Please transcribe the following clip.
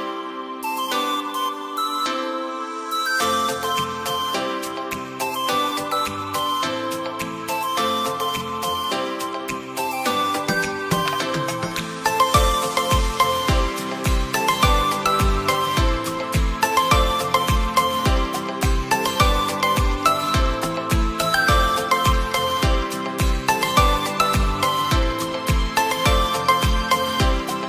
(no speech)